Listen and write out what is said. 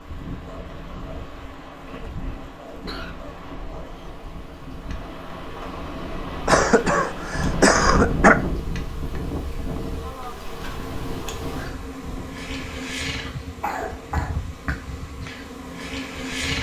(no speech)